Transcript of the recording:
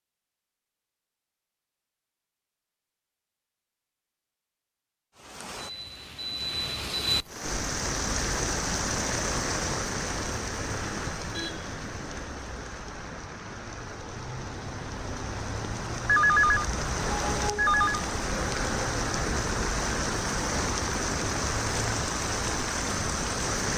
(no speech)